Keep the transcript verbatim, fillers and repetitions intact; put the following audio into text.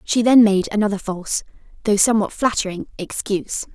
She then made another false, though somewhat flattering, excuse.